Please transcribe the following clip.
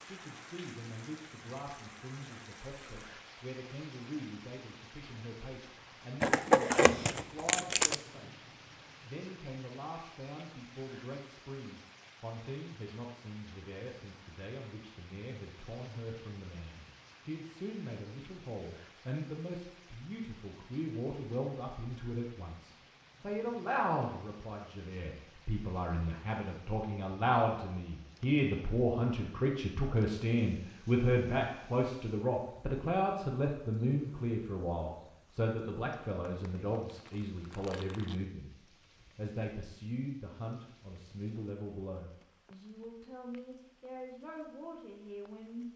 You could see when they reached the grassy fringes of Hesperus, where the kangaroo was able to quicken her pace and make the fly to first base. Then came the last bound before the great spring. Fantine had not seen Javert since the day on which the mare had torn her from the man. He had soon made a little hole, and the most beautiful clear water welled up into it at once. "Say it aloud," replied Javert. "People are in the habit of talking aloud to me." Here the poor hunted creature took her stand, with her back close to the rock, but the clouds had left the moon clear for a while, so that the blackfellows and the dogs easily followed every movement, as they pursued the hunt on a smoother level below. "You will tell me there is no water here when